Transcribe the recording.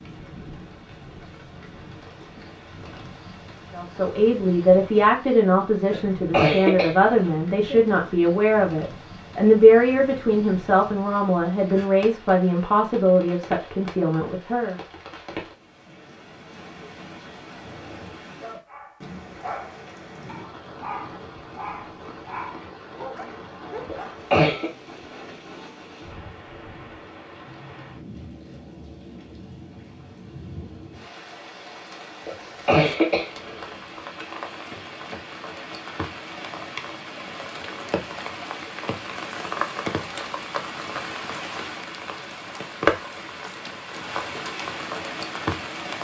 Himself so ably that if he acted in opposition to the standard of other men, they should not be aware of it, and the barrier between himself and Romola had been raised by the impossibility of such concealment with her.